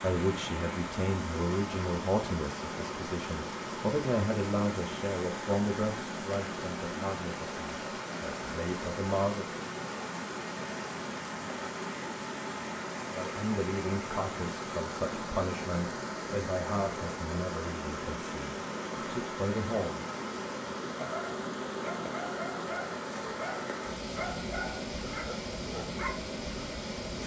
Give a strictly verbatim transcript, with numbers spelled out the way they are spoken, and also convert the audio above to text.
How would she have retained her original haughtiness of disposition? Mordecai had a larger share of Gondober's right than the magnificent uh, slave of Amalric, by unbelieving cautious from such punishment as my heart has never even conceived. Sit by the horn.